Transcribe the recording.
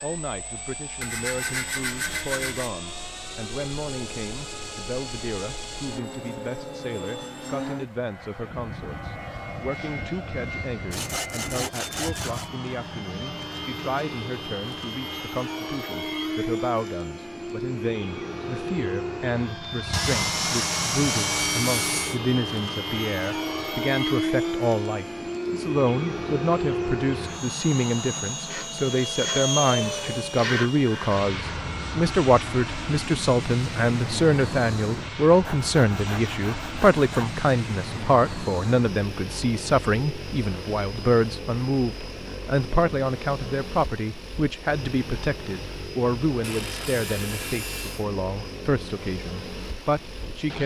All night the British and American crews toiled on, and when morning came, the Belvidera, proving to be the best sailor, got in advance of her consorts. Working 2 kedge anchors until at 2 o'clock in the afternoon, she tried in her turn to reach the Constitution with her bow guns, but in vain. The fear and restraint which brooded amongst the denizens of the air began to affect all life. This alone would not have produced the seeming indifference, so they set their minds to discover the real cause. Mr. Watford, Mr. Sultan, and Sir Nathaniel were all concerned in the issue, partly from kindness of heart, for none of them could see suffering, even of wild birds, unmoved, and partly on account of their property, which had to be protected, or ruin would stare them in the face before long. First occasion. But she